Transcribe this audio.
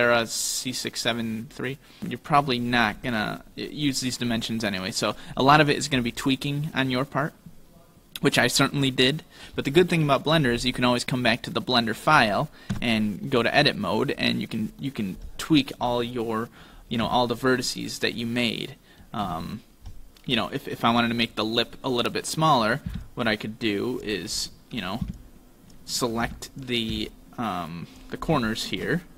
C673, you're probably not going to use these dimensions anyway. So a lot of it is going to be tweaking on your part, which I certainly did. But the good thing about Blender is you can always come back to the Blender file and go to edit mode, and you can tweak all your, all the vertices that you made. If I wanted to make the lip a little bit smaller, what I could do is, select the corners here,